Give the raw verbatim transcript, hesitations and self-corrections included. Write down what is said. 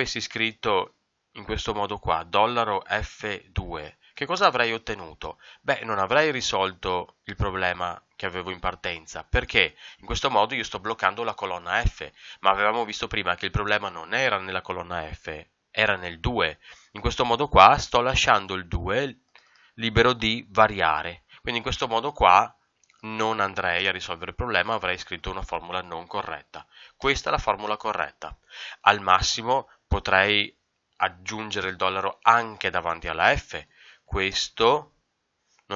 avessi scritto in questo modo qua, dollaro F due, che cosa avrei ottenuto? Beh, non avrei risolto il problema che avevo in partenza, perché in questo modo io sto bloccando la colonna F, ma avevamo visto prima che il problema non era nella colonna F, era nel due. In questo modo qua sto lasciando il due libero di variare, quindi in questo modo qua non andrei a risolvere il problema, avrei scritto una formula non corretta. Questa è la formula corretta. Al massimo potrei aggiungere il dollaro anche davanti alla F. Questo